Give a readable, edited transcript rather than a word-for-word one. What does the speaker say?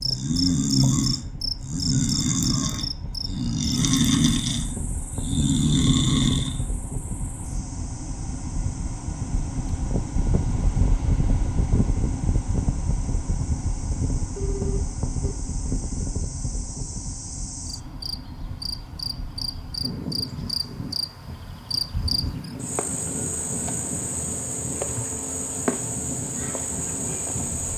(no speech)